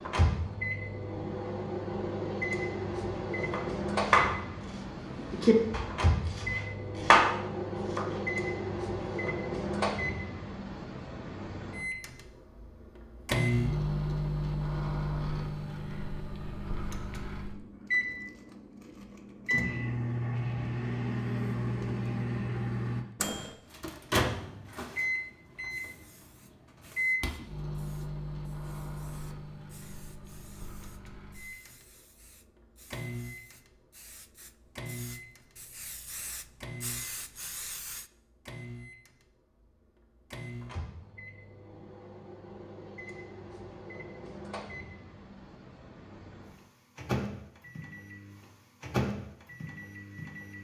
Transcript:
2